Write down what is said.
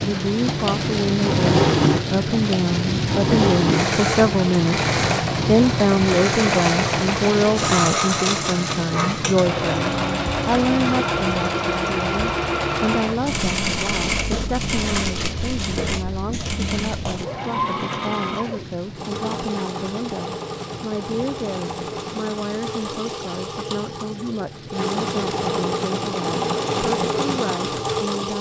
The bee following the bird up and down, for several minutes, then found the open grass and whirled out into the sunshine, joyfully. "I learn much from that," said Susan, "and I love Dr. Rob, excepting on those occasions when I long to pick him up by the scruff of his brown overcoat and drop him out of the window. My dear Jerry, my wires and postcards have not told you much to-night about the Wingfield arrival. Perfectly right, and